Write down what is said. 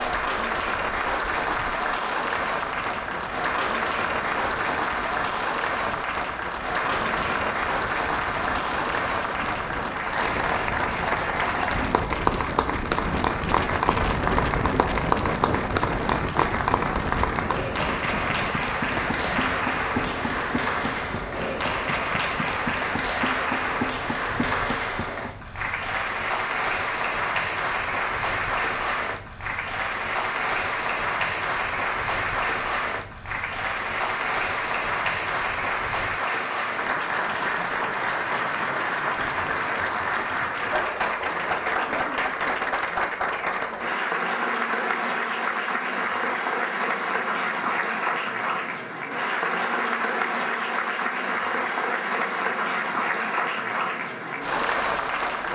(no speech)